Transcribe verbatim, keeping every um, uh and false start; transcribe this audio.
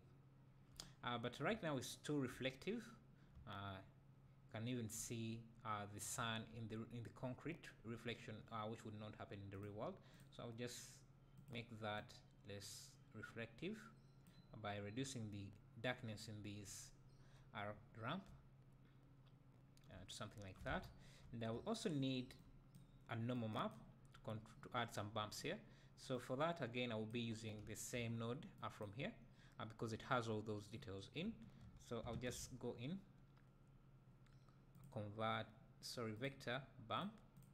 Uh, but right now it's too reflective. Uh, you can even see uh, the sun in the in the concrete reflection, uh, which would not happen in the real world. So I'll just make that less reflective by reducing the darkness in this uh, ramp uh, to something like that. And I will also need a normal map to, to add some bumps here. So for that, again, I will be using the same node uh, from here uh, because it has all those details in. So I'll just go in, convert, sorry, vector bump